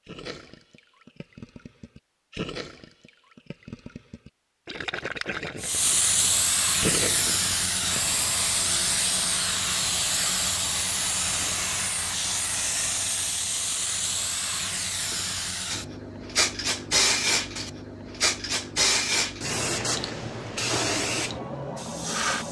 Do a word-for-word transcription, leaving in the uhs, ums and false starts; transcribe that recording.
(no speech)